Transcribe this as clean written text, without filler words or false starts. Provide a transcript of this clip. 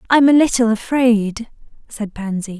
I'm a little afraid, said Pansy.